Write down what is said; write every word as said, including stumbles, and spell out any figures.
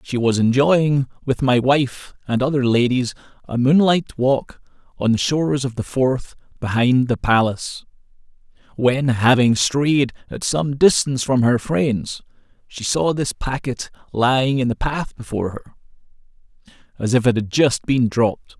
She was enjoying, with my wife and other ladies, a moonlight walk on the shores of the Forth behind the palace, when, having strayed at some distance from her friends, she saw this packet lying in the path before her, as if it had just been dropped.